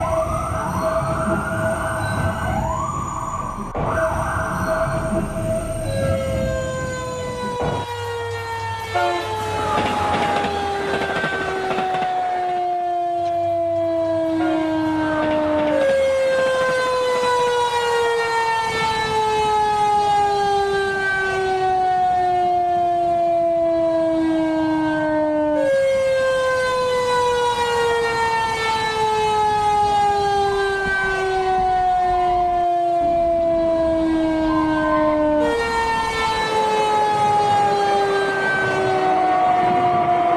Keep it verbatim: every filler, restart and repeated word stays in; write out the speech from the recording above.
(no speech)